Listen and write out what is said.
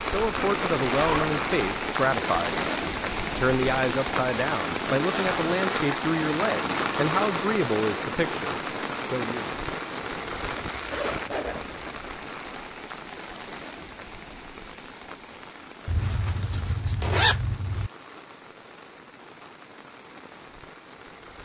Show a portrait of a well-known face, gratified. Turn the eyes upside down by looking at the landscape through your lens, and how agreeable is the picture. So